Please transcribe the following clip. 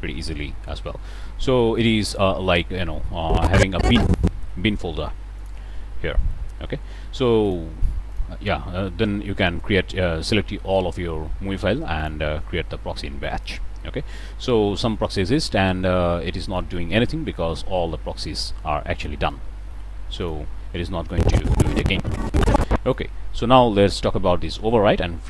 pretty easily as well. So it is like, you know, having a bin folder here. Okay, so yeah, then you can create select all of your movie file and create the proxy in batch. Okay, so some proxies exist and it is not doing anything because all the proxies are actually done, so it is not going to do it again. Okay, so now let's talk about this override and